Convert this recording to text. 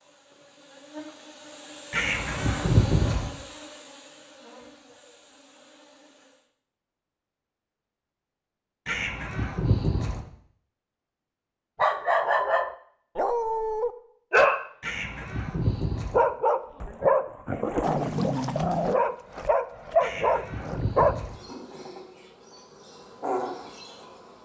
(no speech)